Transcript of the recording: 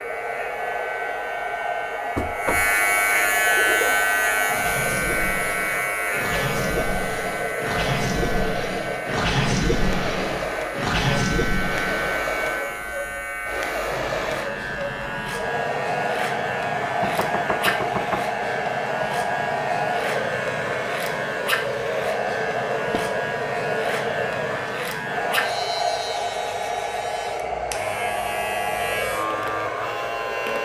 (no speech)